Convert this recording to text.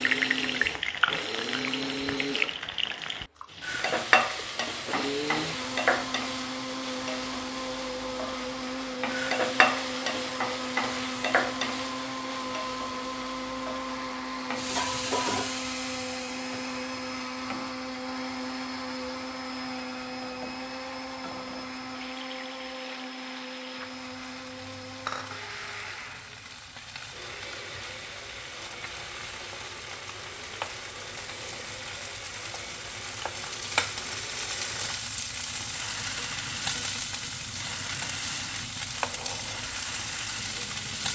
(no speech)